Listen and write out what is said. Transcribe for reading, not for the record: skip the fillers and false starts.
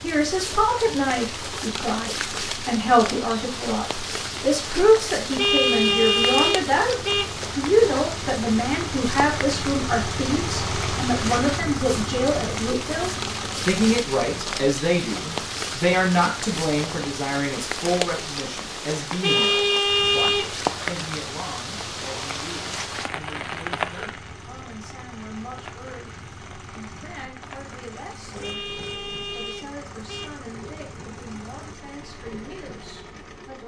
"Here's his pocket knife," he cried, and held the article up. "This proves that he came in here beyond a doubt. Do you know that the men who have this room are thieves, and that one of them hit jail at Woodville?" Thinking it right, as they do, they are not to blame for desiring its full recognition as being right, but thinking it wrong, Tom and Sam were much worried, and Frank hardly less so. They decided their son and Dick would be long transferred years.